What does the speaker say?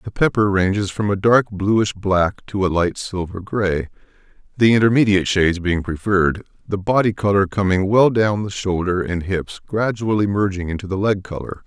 The pepper ranges from a dark bluish-black to a light silver-gray, the intermediate shades being preferred, the body color coming well down the shoulder and hips, gradually merging into the leg color.